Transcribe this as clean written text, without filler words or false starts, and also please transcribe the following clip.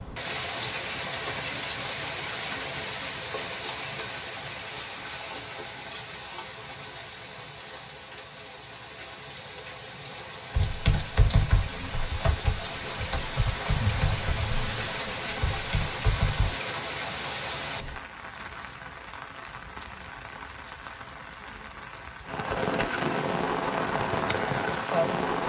(no speech)